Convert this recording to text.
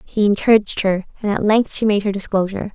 He encouraged her, and at length she made her disclosure.